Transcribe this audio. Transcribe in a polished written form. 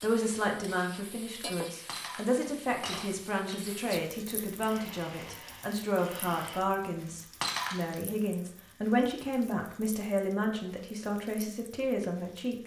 There was a slight demand for finished goods, and as it affected his branch of the trade, he took advantage of it and drove hard bargains. Mary Higgins. And when she came back, Mr. Hale imagined that he saw traces of tears on her cheeks.